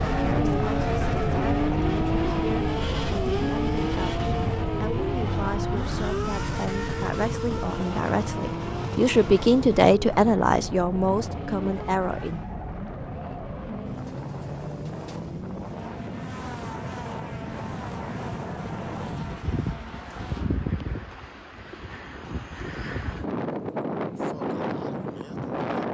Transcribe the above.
And when you fight with self-judgment, directly or indirectly, you should begin today to analyze your most common error in